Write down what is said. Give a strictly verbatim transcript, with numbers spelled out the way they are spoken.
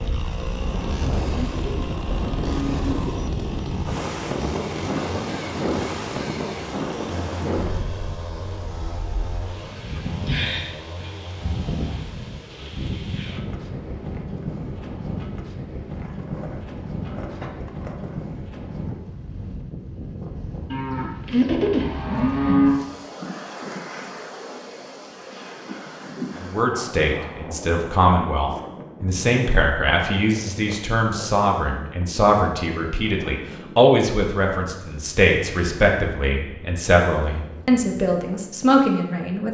Word state instead of Commonwealth. In the same paragraph, he uses these terms sovereign and sovereignty repeatedly, always with reference to the states, respectively and severally. Buildings, smoking in rain, with